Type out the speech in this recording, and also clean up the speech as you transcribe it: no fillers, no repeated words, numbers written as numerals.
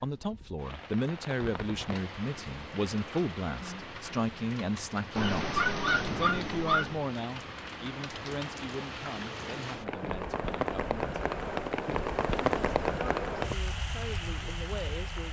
On the top floor, the Military Revolutionary Committee was in full blast, striking and slacking not. It's only a few hours more now. Even if Kerensky wouldn't come, they haven't the men to run a government. Well, it's terribly in the way, as we'll